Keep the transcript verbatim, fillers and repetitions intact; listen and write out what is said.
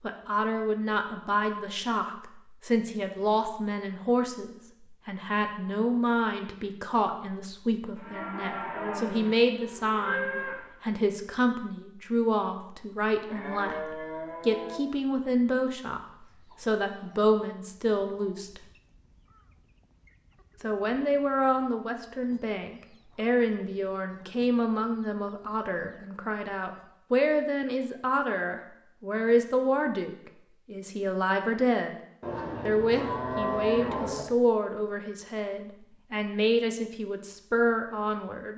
But Otter would not abide the shock, since he had lost men and horses, and had no mind to be caught in the sweep of their net. So he made the sign, and his company drew off to right and left, yet keeping within bowshot, so that the bowmen still loosed. So when they were on the western bank, Arinbiorn came among them of Otter, and cried out, "Where then is Otter? Where is the Warduke? Is he alive or dead?" Therewith he waved his sword over his head, and made as if he would spur onward.